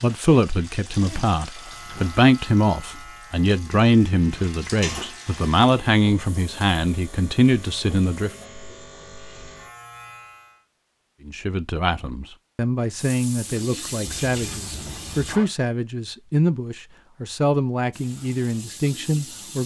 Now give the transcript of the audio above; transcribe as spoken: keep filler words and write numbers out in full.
What Philip had kept him apart, had banked him off, and yet drained him to the dregs. With the mallet hanging from his hand, he continued to sit in the drift, being shivered to atoms. Them by saying that they looked like savages, for true savages in the bush are seldom lacking either in distinction or